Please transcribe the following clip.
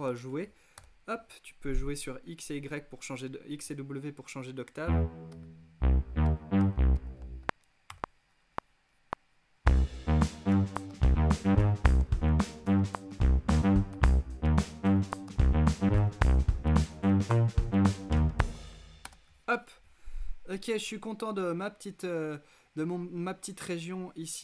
jouer. Hop, tu peux jouer sur X et Y pour changer de X et W pour changer d'octave. Hop. Ok, je suis content de ma petite région ici.